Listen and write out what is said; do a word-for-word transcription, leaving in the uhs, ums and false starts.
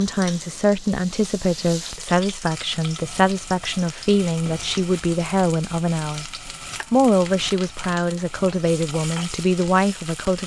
sometimes a certain anticipative satisfaction, the satisfaction of feeling that she would be the heroine of an hour. Moreover, she was proud as a cultivated woman to be the wife of a cultivated